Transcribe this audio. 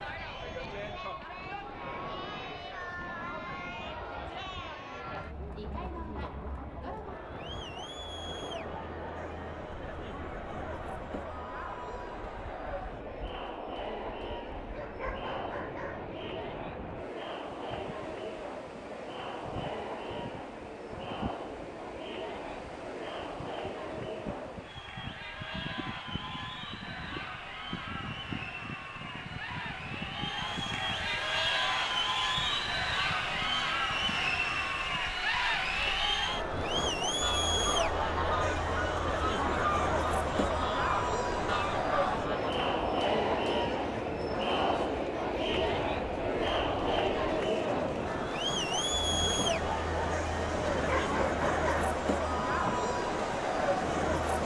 (no speech)